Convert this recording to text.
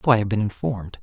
I have been informed.